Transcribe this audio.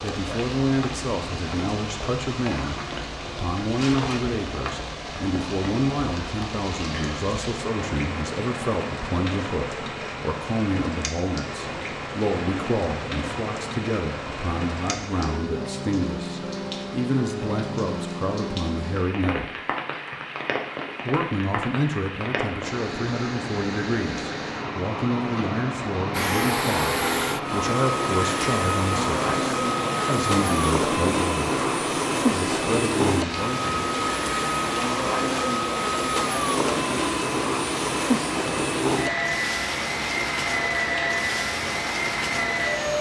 that before the land itself has acknowledged touch of man, upon 1 in 100 acres, and before 1 mile in 10,000 the exhaustless ocean has ever felt the plunge of hoof, or combing of the walnuts, lo, we crawl in flocks together upon the hot ground that stings us, even as black grubs crowd upon the hairy metal. Workmen often enter it at a temperature of 340 degrees, walking over the iron floor with wooden clods, which are of course charred on the surface, as when the earth quite low. The spread of the environment.